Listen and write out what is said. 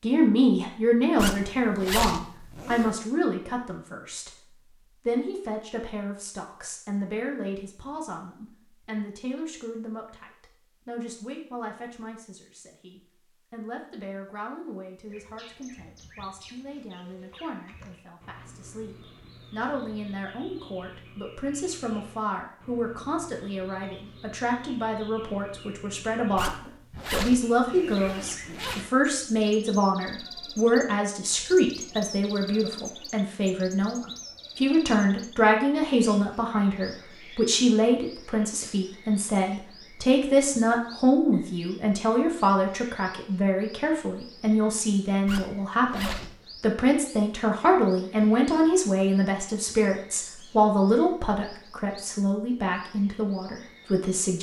Dear me, your nails are terribly long. I must really cut them first." Then he fetched a pair of stocks, and the bear laid his paws on them, and the tailor screwed them up tight. "Now just wait while I fetch my scissors," said he, and left the bear growling away to his heart's content, whilst he lay down in a corner and fell fast asleep. Not only in their own court, but princes from afar, who were constantly arriving, attracted by the reports which were spread abroad that these lovely girls, the first maids of honor, were as discreet as they were beautiful, and favored no one. She returned, dragging a hazelnut behind her, which she laid at the prince's feet, and said, "Take this nut home with you, and tell your father to crack it very carefully, and you'll see then what will happen." The prince thanked her heartily, and went on his way in the best of spirits, while the little puddock crept slowly back into the water with his suggestion.